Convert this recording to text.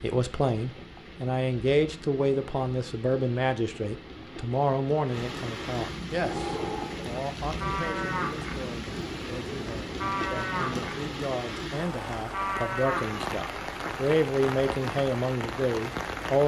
It was plain, and I engaged to wait upon the suburban magistrate tomorrow morning at 10 o'clock. Yes, all occupations in this world in the 3 yards and a half of darkening stuff, bravely making hay among the graves,